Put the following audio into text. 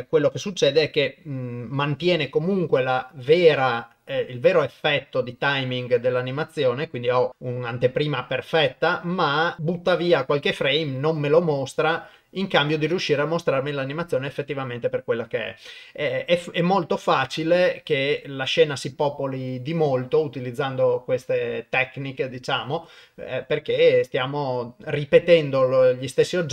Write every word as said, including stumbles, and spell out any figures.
quello che succede è che mh, mantiene comunque la vera, eh, il vero effetto di timing dell'animazione, quindi ho un'anteprima perfetta, ma butta via qualche frame, non me lo mostra, in cambio di riuscire a mostrarmi l'animazione effettivamente per quella che è. È, è. È molto facile che la scena si popoli di molto utilizzando queste tecniche, diciamo, eh, perché stiamo ripetendo gli stessi oggetti